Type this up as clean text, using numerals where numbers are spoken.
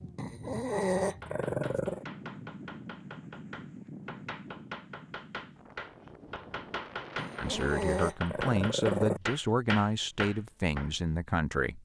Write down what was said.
Answered her complaints of the disorganized state of things in the country.